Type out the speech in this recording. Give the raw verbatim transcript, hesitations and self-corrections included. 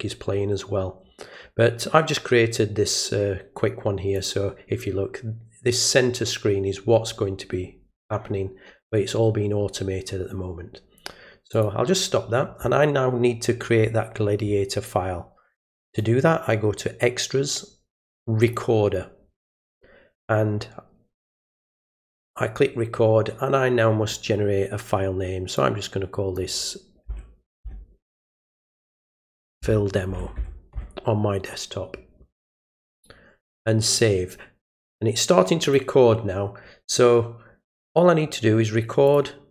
is playing as well. But I've just created this uh, quick one here, so if you look, this center screen is what's going to be happening, but it's all being automated at the moment. So I'll just stop that, and I now need to create that Gladiator file. To do that, I go to Extras, Recorder, and I click Record, and I now must generate a file name. So I'm just going to call this Fill Demo on my desktop and save. And it's starting to record now. So all I need to do is record